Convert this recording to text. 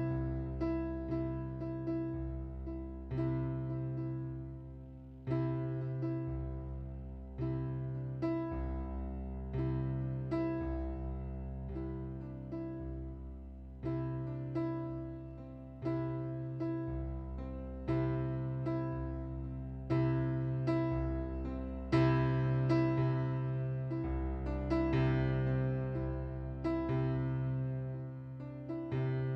(no speech)